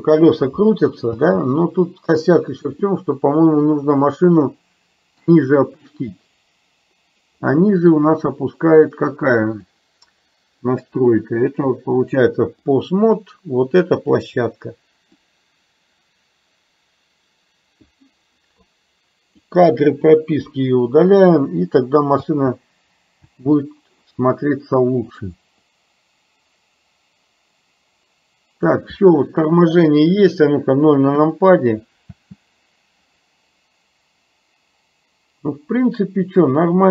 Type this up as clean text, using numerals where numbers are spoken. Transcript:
колеса крутятся, да, но тут косяк еще в том, что, по-моему, нужно машину ниже опустить. А ниже у нас опускает какая настройка? Это вот получается в POS-мод, вот эта площадка. Кадры прописки ее удаляем, и тогда машина будет смотреться лучше. Так, все, вот торможение есть, а ну-ка 0 на нампаде. Ну, в принципе, что, нормально.